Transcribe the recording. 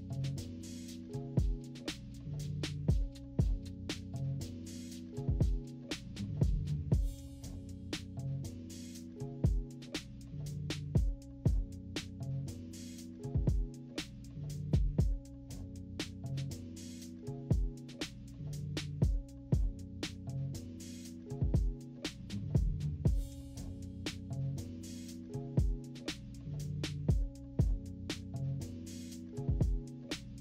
(no speech)